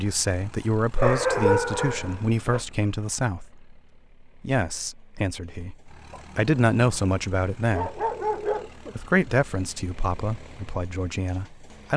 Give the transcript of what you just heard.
You say that you were opposed to the institution when you first came to the South. Yes, answered he. I did not know so much about it then. With great deference to you, Papa, replied Georgiana,